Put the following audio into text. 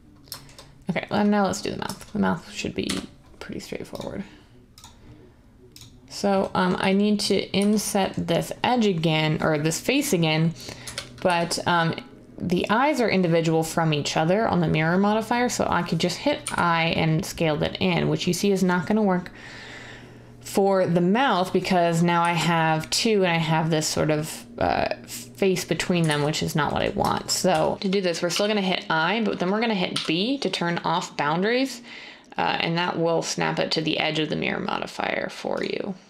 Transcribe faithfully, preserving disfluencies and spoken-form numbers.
Okay, well, now let's do the math. The math should be pretty straightforward. So um, I need to inset this edge again, or this face again, but um, the eyes are individual from each other on the mirror modifier, so I could just hit eye and scale that in, which you see is not going to work for the mouth because now I have two and I have this sort of uh, face between them, which is not what I want. So to do this, we're still going to hit I, but then we're going to hit B to turn off boundaries, uh, and that will snap it to the edge of the mirror modifier for you.